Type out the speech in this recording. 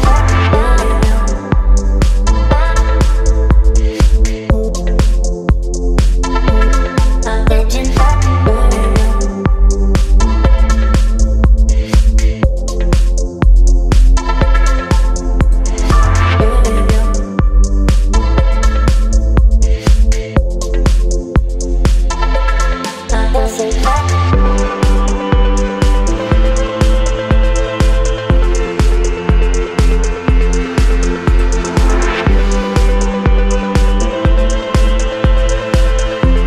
(no speech)